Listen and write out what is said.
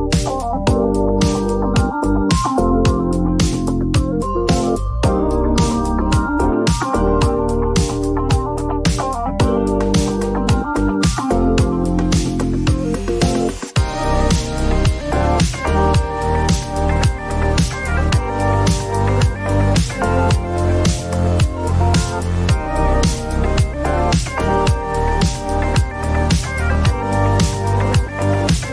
(no speech)